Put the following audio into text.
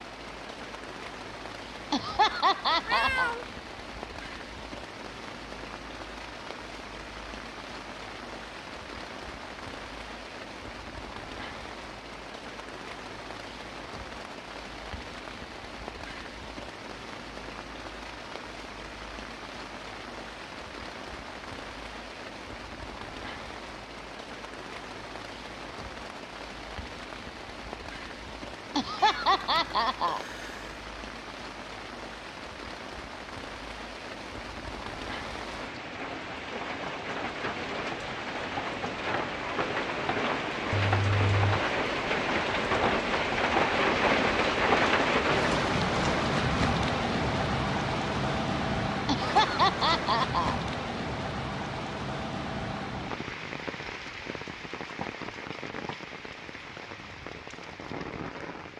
(no speech)